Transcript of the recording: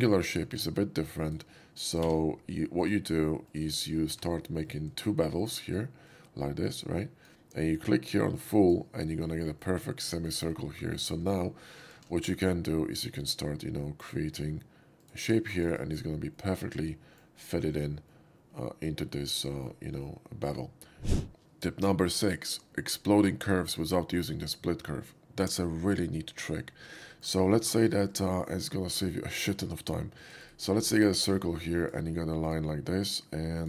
regular shape is a bit different. So what you do is you start making 2 bevels here, like this, right? And you click here on full, and you're gonna get a perfect semicircle here. So now what you can do is you can start, creating a shape here, and it's gonna be perfectly fitted in into this, bevel. Tip number 6, exploding curves without using the split curve. That's a really neat trick. So let's say that it's gonna save you a shit ton of time. So let's say you get a circle here, and you're gonna line like this, and